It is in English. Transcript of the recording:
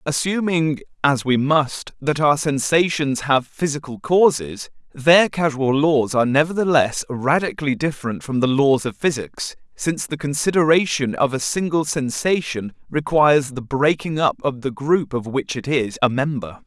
Assuming, as we must, that our sensations have physical causes, their causal laws are nevertheless radically different from the laws of physics, since the consideration of a single sensation requires the breaking up of the group of which it is a member.